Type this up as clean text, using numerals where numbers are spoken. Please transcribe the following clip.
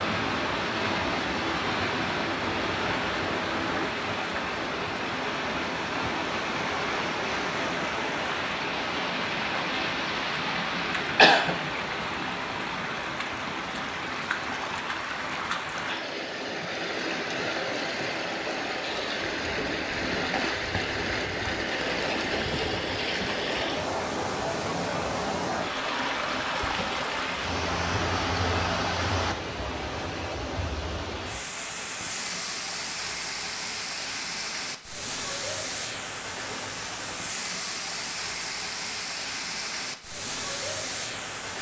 (no speech)